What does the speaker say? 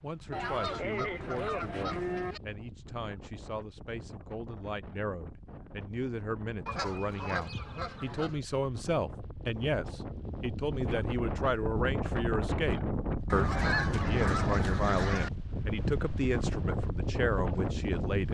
Once or twice she looked towards the wall, and each time she saw the space of golden light narrowed, and knew that her minutes were running out. He told me so himself, and yes, he told me that he would try to arrange for your escape. First, begin upon your violin, and he took up the instrument from the chair on which she had laid it.